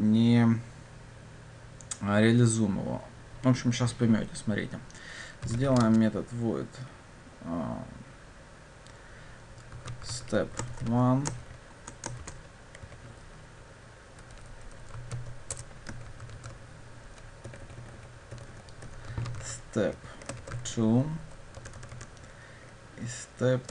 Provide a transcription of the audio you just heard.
не реализуем его. В общем, сейчас поймете, смотрите. Сделаем метод void step 1. Step 2 и step